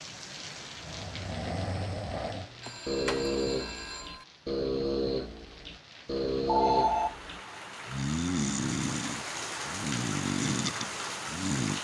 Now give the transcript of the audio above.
(no speech)